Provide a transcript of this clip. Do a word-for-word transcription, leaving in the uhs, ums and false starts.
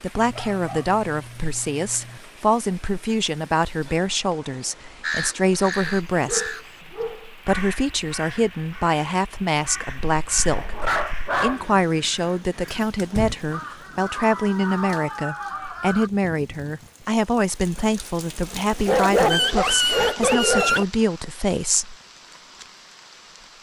The black hair of the daughter of Perseus falls in profusion about her bare shoulders and strays over her breast, but her features are hidden by a half-mask of black silk. Inquiries showed that the Count had met her while traveling in America and had married her. I have always been thankful that the happy writer of books has no such ordeal to face.